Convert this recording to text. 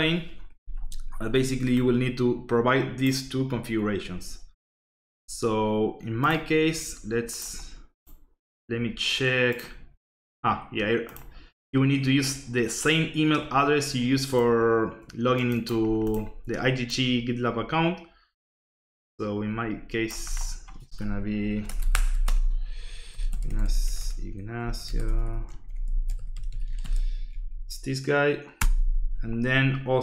basically you will need to provide these two configurations. So in my case, let me check. Yeah, you will need to use the same email address you use for logging into the IGG GitLab account. So in my case, it's gonna be Ignacio, it's this guy, and then also